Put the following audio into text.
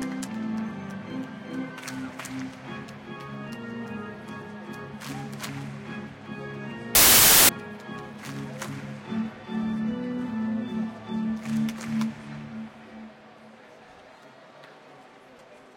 (no speech)